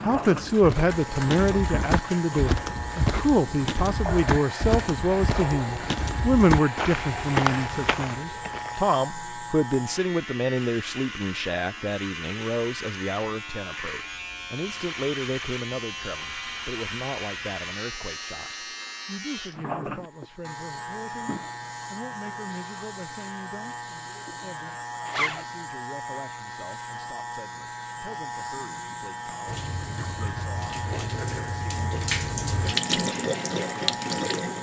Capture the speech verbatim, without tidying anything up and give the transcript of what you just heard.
How could Sue have had the temerity to ask him to do it? A cruelty possibly to herself as well as to him. Women were different from men in such matters. Tom, who had been sitting with the men in their sleeping shack that evening, rose as the hour of ten approached. An instant later there came another tremor, but it was not like that of an earthquake shock. You do forgive your thoughtless friend for her cruelty, and won't make her miserable by saying you don't? Never. Then he seemed to recollect himself and stopped suddenly. Tell them to hurry, he begged Tom. They saw, I heard them singing. Everything was changed. They must hurry.